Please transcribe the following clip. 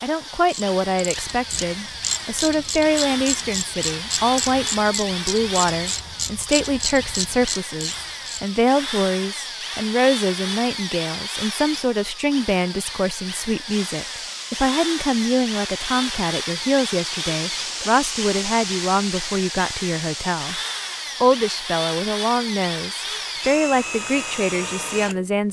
I don't quite know what I had expected. A sort of fairyland eastern city, all white marble and blue water, and stately Turks in surplices, and veiled houris, and roses and nightingales, and some sort of string band discoursing sweet music. If I hadn't come mewing like a tomcat at your heels yesterday, Rasta would have had you long before you got to your hotel. Oldish fellow with a long nose, very like the Greek traders you see on the Zanzibar